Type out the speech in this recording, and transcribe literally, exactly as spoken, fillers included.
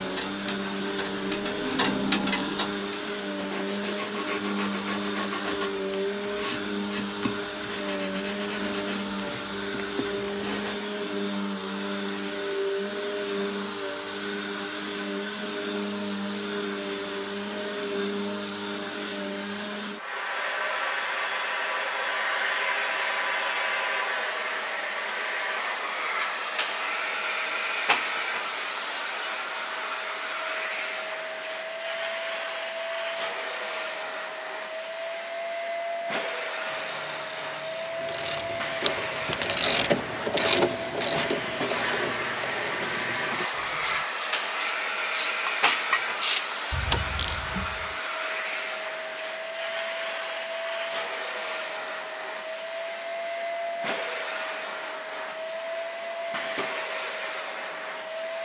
(no speech)